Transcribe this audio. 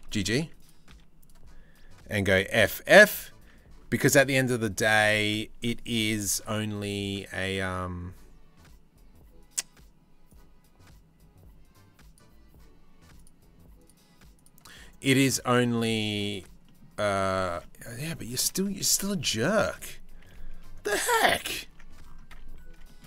GG. And go FF, because at the end of the day, it is only a... it is only... yeah, but you're still a jerk. What the heck?